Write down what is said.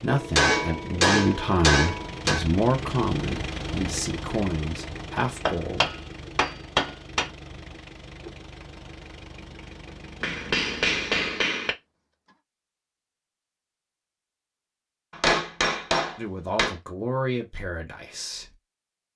Nothing at one time was more common than to see coins half gold, with all the glory of paradise.